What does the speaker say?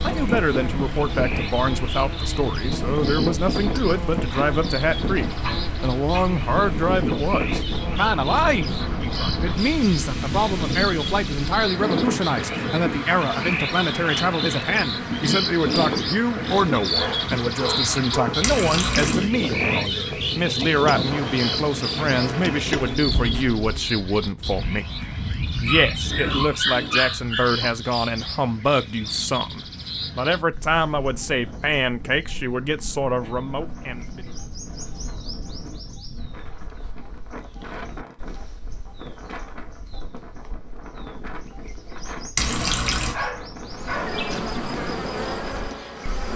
I knew better than to report back to Barnes without the story, so there was nothing to it but to drive up to Hat Creek. And a long, hard drive it was. Man alive! We cried. It means that the problem of aerial flight is entirely revolutionized, and that the era of interplanetary travel is at hand. He said they would talk to you or no one, and would just as soon talk to no one as to me any longer. Miss Learot and you being closer friends, maybe she would do for you what she wouldn't for me. Yes, it looks like Jackson Bird has gone and humbugged you some. But every time I would say pancakes, she would get sort of remote and...